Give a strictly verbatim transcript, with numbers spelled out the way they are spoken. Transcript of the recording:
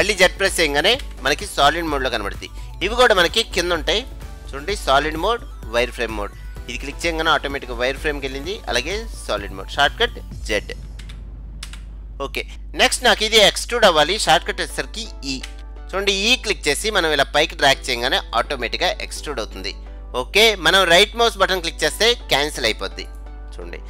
మళ్ళీ Z press చేయగానే మనకి సాలిడ్ మోడ్లో కనబడుతుంది. ఇవి కూడా మనకి కింద ఉంటాయి చూడండి, solid mode, wire frame mode. ఇది క్లిక్ చేయగానే ఆటోమేటిక్గా వైర్ ఫ్రేమ్కి వెళ్ళింది, అలాగే solid mode. Short cut Z. Okay, next నాకు ఇది ఎక్స్ట్రూడ్ అవ్వాలి. షార్ట్ కట్ వచ్చేసరికి ఈ చూడండి, ఈ క్లిక్ చేసి మనం ఇలా పైకి డ్రాగ్ చేయగానే ఆటోమేటిక్గా ఎక్స్ట్రూడ్ అవుతుంది. ఓకే, మనం రైట్ మౌస్ బటన్ క్లిక్ చేస్తే క్యాన్సిల్ అయిపోద్ది చూడండి.